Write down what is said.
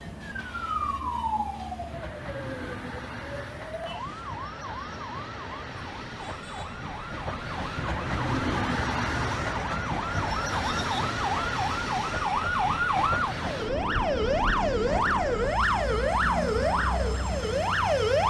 (no speech)